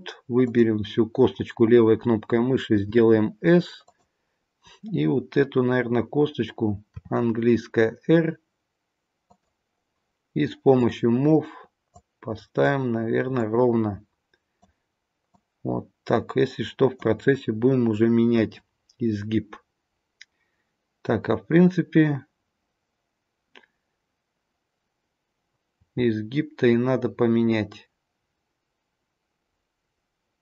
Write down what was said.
выберем всю косточку левой кнопкой мыши, сделаем S. И вот эту, наверное, косточку, английская R. И с помощью Move поставим, наверное, ровно. Вот так. Если что, в процессе будем уже менять изгиб. Так, а в принципе изгиб-то и надо поменять.